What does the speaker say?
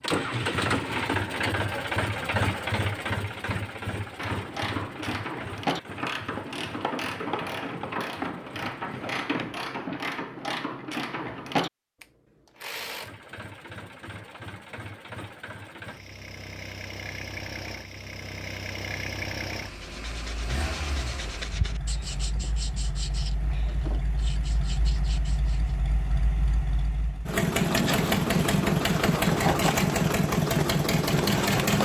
(no speech)